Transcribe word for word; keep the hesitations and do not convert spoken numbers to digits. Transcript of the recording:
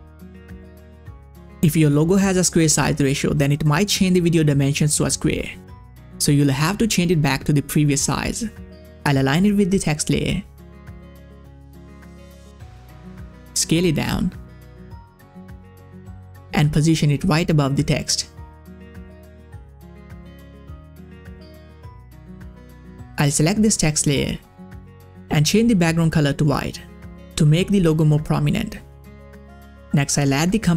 If your logo has a square size ratio, then it might change the video dimensions to a square. So you'll have to change it back to the previous size. I'll align it with the text layer. Scale it down. And position it right above the text. I'll select this text layer and change the background color to white to make the logo more prominent. Next, I'll add the